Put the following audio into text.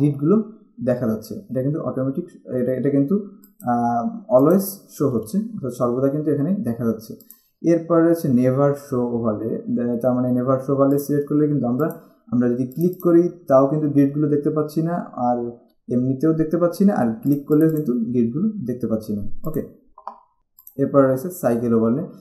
ডিজিটগুলো দেখা যাচ্ছে। এটা কিন্তু অটোমেটিক, এটা কিন্তু অলওয়েজ শো হচ্ছে, অর্থাৎ সর্বদা কিন্তু এখানে দেখা যাচ্ছে। এরপরে হচ্ছে নেভার শো ওভারলে, তার মানে নেভার শো ওভারলে সিলেক্ট করলে কিন্তু আমরা যদি ক্লিক করি তাও কিন্তু গ্রিডগুলো দেখতে পাচ্ছি না, আর এমনিতেও দেখতে পাচ্ছি না, আর ক্লিক করলেও কিন্তু গ্রিডগুলো দেখতে পাচ্ছি না। ওকে, এরপর রয়েছে সাইকেল ওভারলে।